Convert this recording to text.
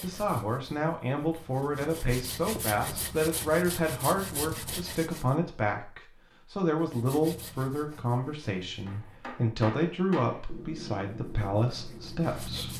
He saw a horse now ambled forward at a pace so fast that its riders had hard work to stick upon its back, so there was little further conversation until they drew up beside the palace steps.